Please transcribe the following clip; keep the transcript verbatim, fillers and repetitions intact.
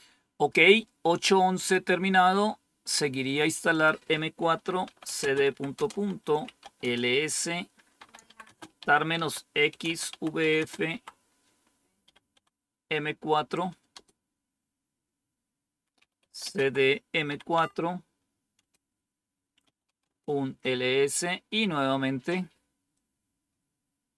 Ok, ocho punto once terminado. Seguiría a instalar eme cuatro cd punto punto ls tar menos xvf eme cuatro cd eme cuatro un ls y nuevamente